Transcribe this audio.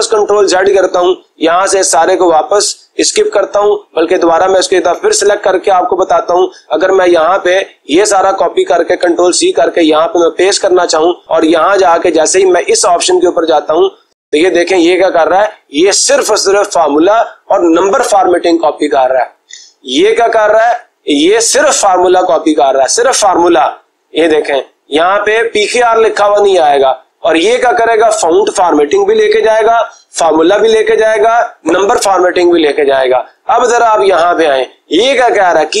Control Z करता हूं, यहां से सारे को वापस स्किप करता हूं, बल्कि दोबारा मैं इसको एक बार फिर सिलेक्ट करके आपको बताता हूं। अगर मैं यहां पे ये सारा कॉपी करके कंट्रोल C करके यहां पे मैं पेस्ट करना चाहूं और यहां जाके जैसे ही मैं इस ऑप्शन के ऊपर जाता हूं तो ये देखें ये क्या कर रहा है, ये सिर्फ और सिर्फ फार्मूला और नंबर फॉर्मेटिंग कॉपी कर रहा है। ये क्या कर रहा है, ये सिर्फ फार्मूला कॉपी कर रहा है, सिर्फ फार्मूला। ये देखें यहाँ पे PKR लिखा हुआ नहीं आएगा। और ये क्या करेगा, फाउंट फॉर्मेटिंग भी लेके जाएगा, फार्मूला भी लेके जाएगा, नंबर फॉर्मेटिंग भी लेके जाएगा। अब जरा आप यहाँ पे आए, ये क्या कह रहा है कि